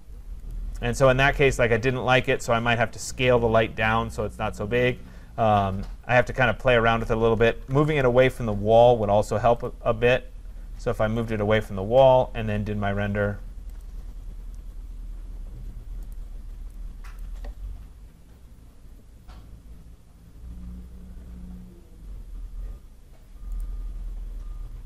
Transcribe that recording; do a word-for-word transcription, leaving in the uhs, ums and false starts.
And so in that case, like I didn't like it, so I might have to scale the light down so it's not so big. Um, I have to kind of play around with it a little bit. Moving it away from the wall would also help a, a bit. So if I moved it away from the wall and then did my render,